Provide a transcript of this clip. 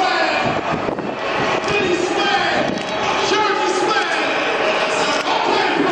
(no speech)